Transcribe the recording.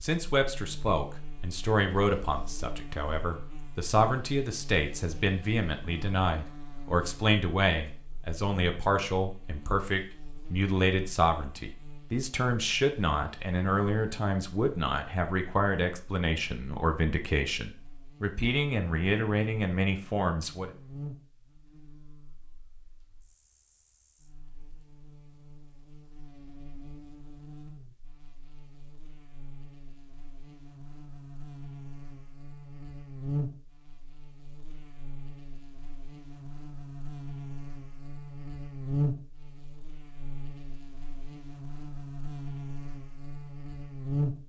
Since Webster spoke and Story wrote upon the subject, however, the sovereignty of the States has been vehemently denied, or explained away as only a partial, imperfect, mutilated sovereignty. These terms should not, and in earlier times would not, have required explanation or vindication. Repeating and reiterating in many forms what